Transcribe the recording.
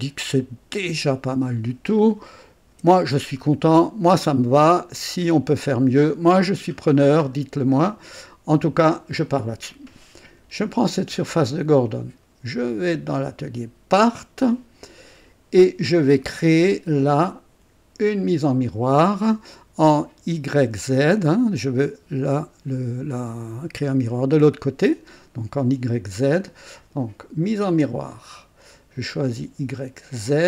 dis que c'est déjà pas mal du tout. Moi, je suis content, moi ça me va, si on peut faire mieux, moi je suis preneur, dites-le moi. En tout cas, je pars là-dessus. Je prends cette surface de Gordon, je vais dans l'atelier Part, et je vais créer là une mise en miroir en YZ, je vais là créer un miroir de l'autre côté, donc en YZ, donc mise en miroir, je choisis YZ,